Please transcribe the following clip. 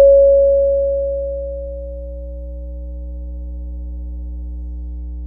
(no speech)